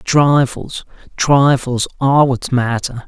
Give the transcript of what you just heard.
Trifles are what matter.